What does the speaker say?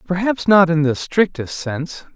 Perhaps not in the strictest sense.